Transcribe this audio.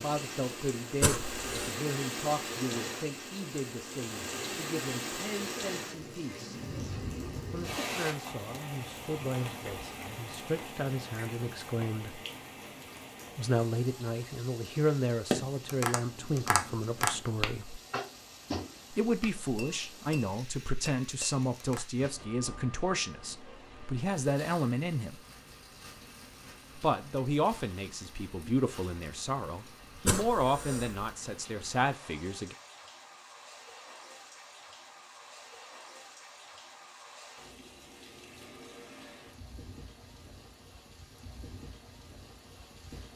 Father felt pretty big. To hear him talk, you would think he did the singing. To give him 10 cents apiece. When the sick man saw him, he stood by his bedside. He stretched out his hand and exclaimed. It was now late at night, and only here and there a solitary lamp twinkled from an upper story. It would be foolish, I know, to pretend to sum up Dostoevsky as a contortionist, but he has that element in him. But, though he often makes his people beautiful in their sorrow, he more often than not sets their sad figures against.